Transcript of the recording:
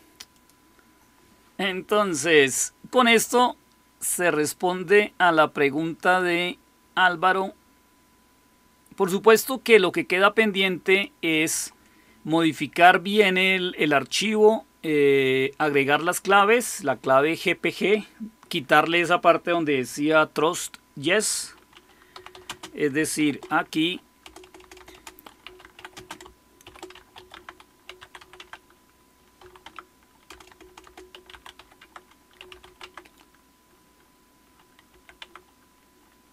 Entonces, con esto se responde a la pregunta de Álvaro. Por supuesto que lo que queda pendiente es modificar bien el archivo, agregar las claves, la clave GPG, quitarle esa parte donde decía Trust Yes, es decir, aquí